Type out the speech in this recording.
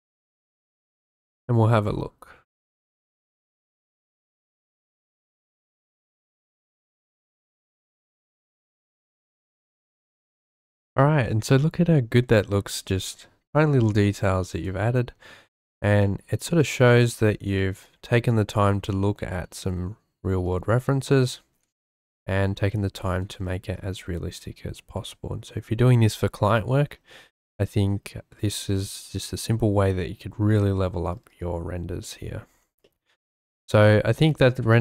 and we'll have a look. Alright, and so look at how good that looks, just tiny little details that you've added, and it sort of shows that you've taken the time to look at some real world references and taken the time to make it as realistic as possible. And so if you're doing this for client work, I think this is just a simple way that you could really level up your renders here. So I think that the